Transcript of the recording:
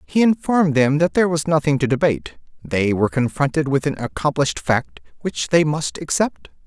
He informed them that there was nothing to debate. They were confronted with an accomplished fact which they must accept.